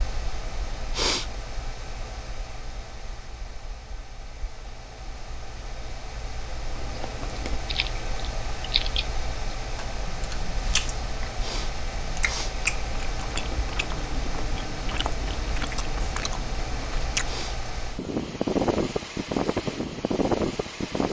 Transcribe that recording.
(no speech)